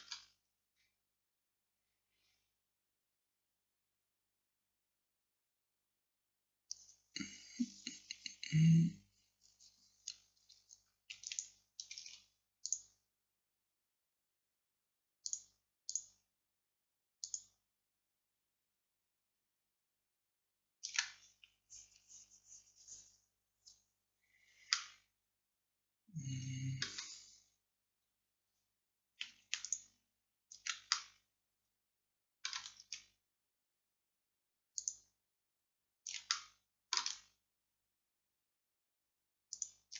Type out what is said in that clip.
(no speech)